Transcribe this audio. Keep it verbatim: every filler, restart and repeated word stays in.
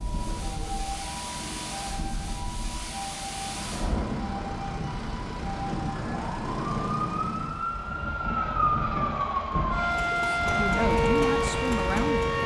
No, do not swim around.